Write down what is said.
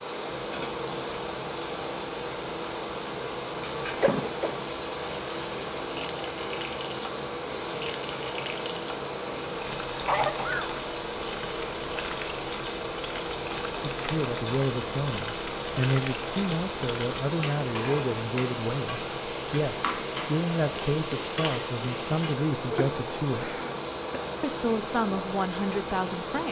It's clear that the will of its own, and it would seem also that other matter yielded and gave it way. Yes, even that space itself was in some degree subjected to it. Crystal a sum of 100,000 francs.